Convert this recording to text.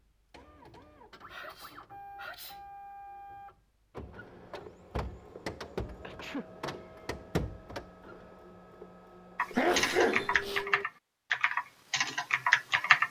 (no speech)